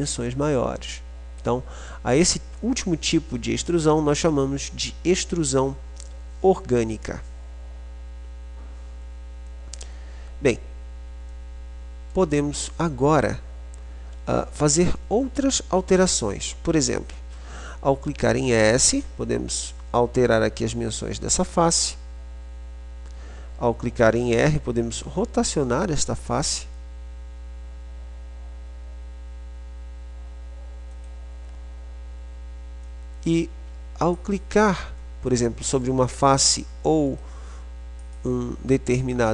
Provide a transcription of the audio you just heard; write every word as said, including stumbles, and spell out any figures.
dimensões maiores. Então, a esse último tipo de extrusão nós chamamos de extrusão orgânica. Bem, podemos agora uh, fazer outras alterações. Por exemplo, ao clicar em S, podemos alterar aqui as dimensões dessa face. Ao clicar em R, podemos rotacionar esta face. E ao clicar, por exemplo, sobre uma face ou um determinado